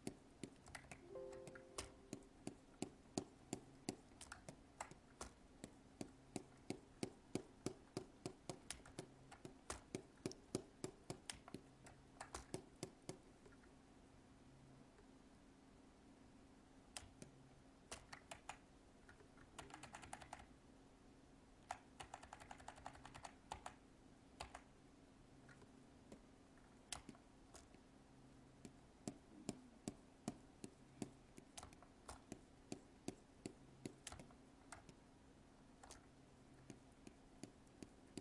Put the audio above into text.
(no speech)